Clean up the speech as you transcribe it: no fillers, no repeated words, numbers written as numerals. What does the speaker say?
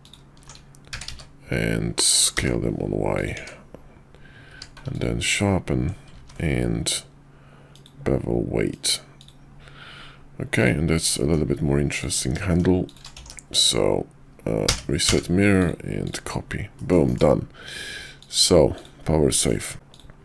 and scale them on Y. And then sharpen and bevel weight. Okay, and that's a little bit more interesting handle. So reset mirror and copy. Boom, done. So power save.